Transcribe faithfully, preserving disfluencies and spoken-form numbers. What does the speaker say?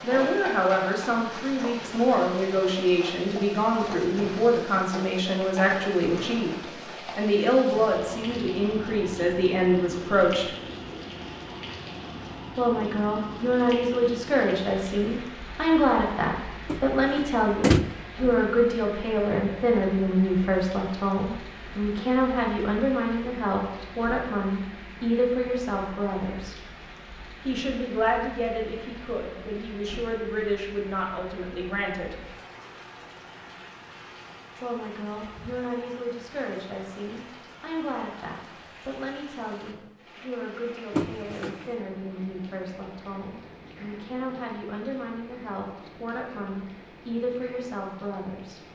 There were, however, some three weeks more of negotiation to be gone through before the consummation was actually achieved, and the ill blood seemed to increase as the end was approached. Well, my girl, you are not easily discouraged, I see. I am glad of that, but let me tell you, you are a good deal paler and thinner than when you first left home, and we cannot have you undermining your health to hoard up money, either for yourself or others. He should be glad to get it if he could, but he was sure the British would not ultimately grant it. Well, my girl, you are not easily discouraged, I see. I am glad of that, but let me tell you, you are a good deal paler and thinner than when you first left home, and we cannot have you undermining your health to hoard up money, either for yourself or others.